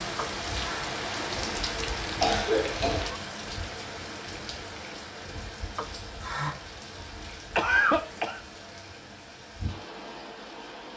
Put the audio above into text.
(no speech)